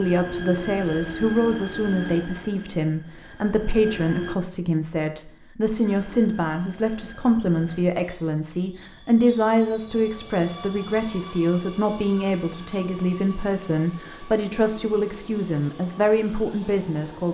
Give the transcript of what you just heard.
up to the sailors, who rose as soon as they perceived him, and the patron, accosting him, said, "The Signor Sindbad has left his compliments for your Excellency, and desires us to express the regret he feels at not being able to take his leave in person, but he trusts you will excuse him, as very important business called